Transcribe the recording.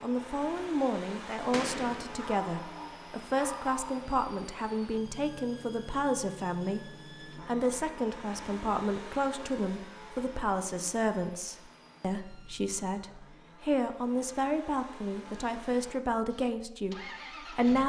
On the following morning they all started together, a first-class compartment having been taken for the Palliser family, and a second-class compartment close to them for the Palliser servants. "Here," she said, "here on this very balcony that I first rebelled against you, and now